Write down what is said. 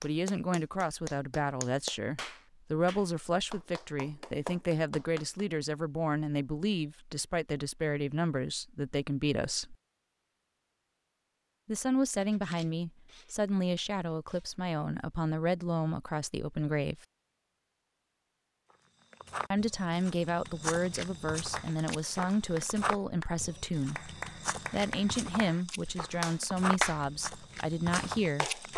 but he isn't going to cross without a battle, that's sure. The rebels are flushed with victory. They think they have the greatest leaders ever born, and they believe, despite the disparity of numbers, that they can beat us. The sun was setting behind me. Suddenly a shadow eclipsed my own upon the red loam across the open grave. Time to time gave out the words of a verse, and then it was sung to a simple, impressive tune. That ancient hymn, which has drowned so many sobs, I did not hear,